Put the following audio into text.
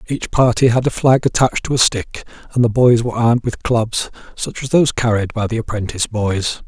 Each party had a flag attached to a stick, and the boys were armed with clubs, such as those carried by the apprentice boys.